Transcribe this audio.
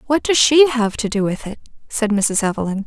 "What does she have to do with it?" said Mrs. Evelyn.